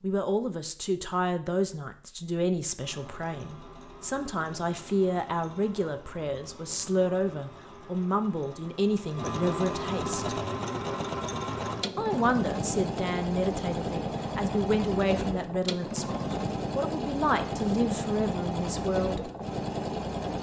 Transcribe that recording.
We were all of us too tired those nights to do any special praying. Sometimes I fear our regular prayers were slurred over or mumbled in anything but reverent haste. I wonder, said Dan meditatively, as we went away from that redolent spot, what it would be like to live forever in this world.